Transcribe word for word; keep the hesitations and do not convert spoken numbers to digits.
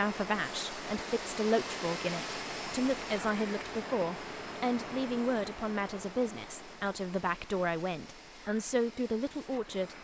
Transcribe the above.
mouth of ash, and fixed a loach fork in it, to look as I had looked before, and, leaving word upon matters of business, out of the back door I went, and so through the little orchard